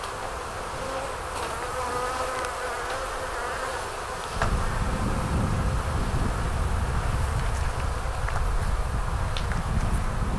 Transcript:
(no speech)